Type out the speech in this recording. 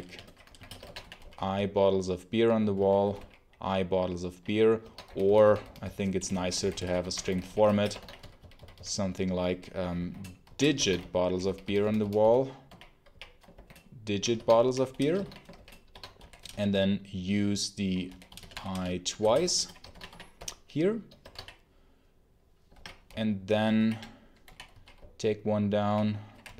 eye bottles of beer on the wall, eye bottles of beer, or I think it's nicer to have a stringed format, something like digit bottles of beer on the wall, digit bottles of beer, and then use the I twice here, and then take one down,